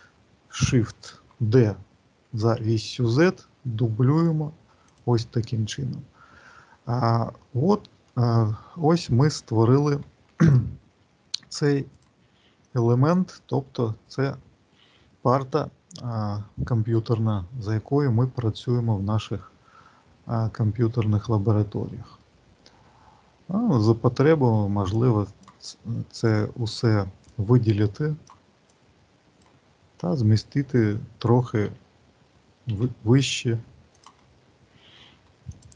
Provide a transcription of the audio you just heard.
Shift-D за віссю Z, дублюємо ось таким чином. Ось ми створили цей елемент, тобто це парта комп'ютерна, за якою ми працюємо в наших комп'ютерних лабораторіях. За потреби, можливо, це усе виділити та змістити трохи вище